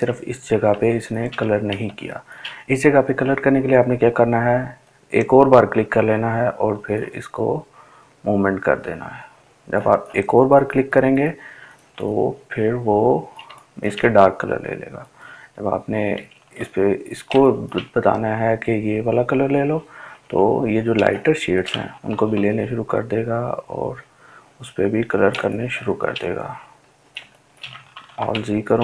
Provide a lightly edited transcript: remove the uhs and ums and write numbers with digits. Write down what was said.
सिर्फ इस जगह पे इसने कलर नहीं किया। इस जगह पे कलर करने के लिए आपने क्या करना है, एक और बार क्लिक कर लेना है और फिर इसको मूवमेंट कर देना है। जब आप एक और बार क्लिक करेंगे तो फिर वो इसके डार्क कलर ले लेगा। जब आपने इसको बताना है कि ये वाला कलर ले लो तो ये जो लाइटर शेड्स हैं उनको भी लेने शुरू कर देगा और उस पर भी कलर करने शुरू कर देगा। ऑल जी करूँ